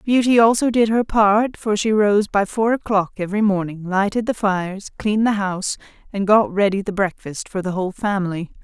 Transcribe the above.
Beauty also did her part, for she rose by 4 o'clock every morning, lighted the fires, cleaned the house, and got ready the breakfast for the whole family.